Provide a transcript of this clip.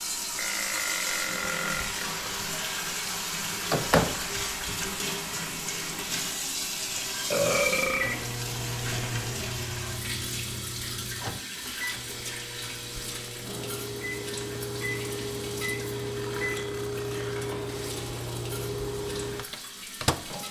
(no speech)